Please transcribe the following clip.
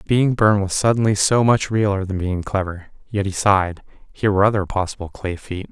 Being burned was suddenly so much realer than being clever. Yet he sighed. Here were other possible clay feet.